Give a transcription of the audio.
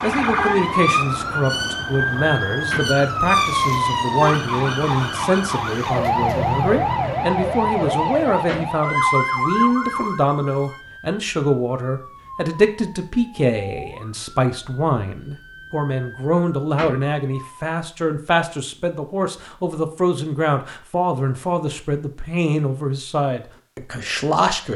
As legal communications corrupt good manners, the bad practices of the wine dealer won insensibly upon the worthy notary, and before he was aware of it, he found himself weaned from domino and sugar water, and addicted to piquet and spiced wine. The poor man groaned aloud in agony. Faster and faster sped the horse over the frozen ground. Farther and farther spread the pain over his side. Kashloshka